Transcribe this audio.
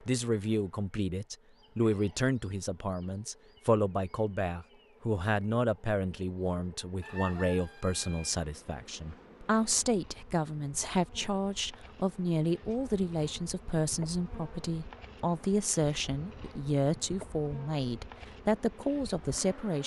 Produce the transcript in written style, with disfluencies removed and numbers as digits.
This review completed, Louis returned to his apartment, followed by Colbert, who had not apparently warmed with one ray of personal satisfaction. Our state governments have charge of nearly all the relations of persons and property. Of the assertion, heretofore made, that the cause of the separation